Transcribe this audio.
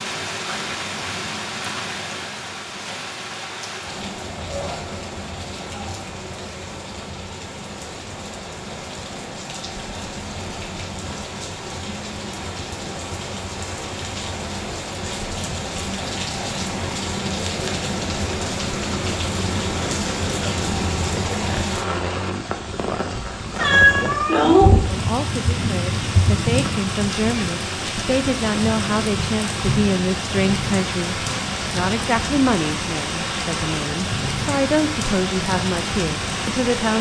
They came from Germany. They did not know how they chanced to be in this strange country. Not exactly money, ma'am, said the man. For I don't suppose you have much here, to the town